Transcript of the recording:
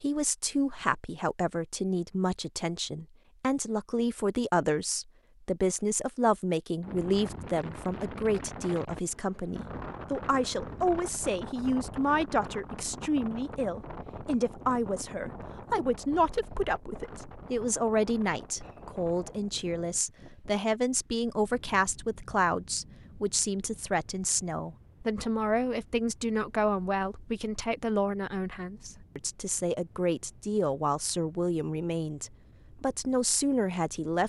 He was too happy, however, to need much attention, and luckily for the others, the business of love-making relieved them from a great deal of his company. Though I shall always say he used my daughter extremely ill, and if I was her, I would not have put up with it. It was already night, cold and cheerless, the heavens being overcast with clouds, which seemed to threaten snow. Then tomorrow, if things do not go on well, we can take the law in our own hands. To say a great deal while Sir William remained, but no sooner had he left